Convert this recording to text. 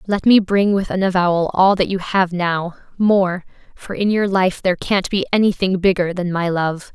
Let me bring with an avowal all that you have now, more, for in your life there can't be anything bigger than my love.